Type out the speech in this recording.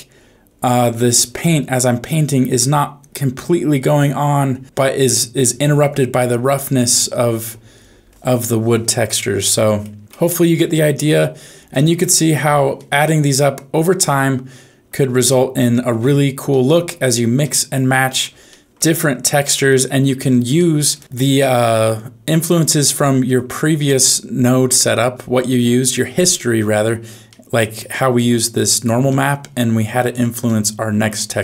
this paint as I'm painting is not completely going on, but is interrupted by the roughness of the wood textures. So hopefully you get the idea, and you could see how adding these up over time could result in a really cool look as you mix and match different textures, and you can use the influences from your previous node setup, what you used, your history rather, like how we used this normal map and we had it influence our next texture.